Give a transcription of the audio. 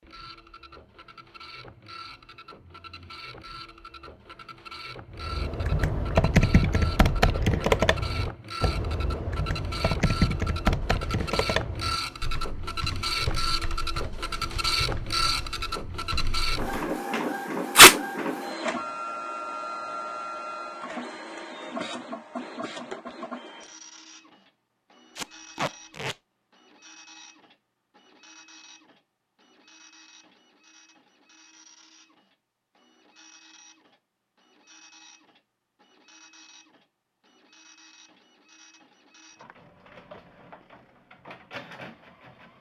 (no speech)